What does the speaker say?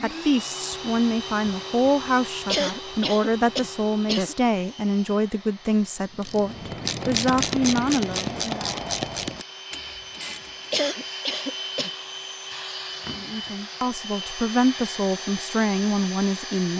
At feasts one may find the whole house shut up, in order that the soul may stay and enjoy the good things set before it. The Zaki Manalo eaten. Possible to prevent the soul from straying when one is in